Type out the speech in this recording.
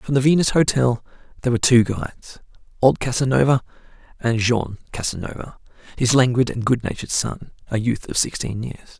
From the Venus Hotel, there were two guides, Old Casanova and Jean Casanova, his languid and good-natured son, a youth of 16 years.